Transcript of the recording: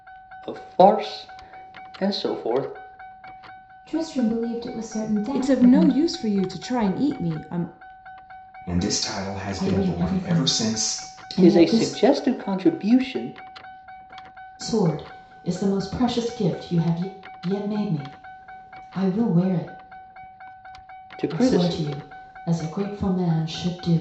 a farce, and so forth. Tristram believed it was certain death. It's of no use for you to try and eat me. And this title has been born ever since. Is a suggestive contribution. Sword is the most precious gift you have yet made me. I will wear it. To criticism. I swear to you, as a grateful man should do.